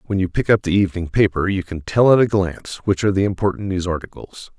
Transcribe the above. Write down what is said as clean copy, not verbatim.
When you pick up the evening paper, you can tell at a glance which are the important news articles.